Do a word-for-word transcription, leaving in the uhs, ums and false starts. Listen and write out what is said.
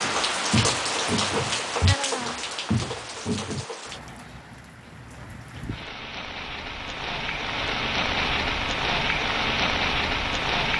(no speech)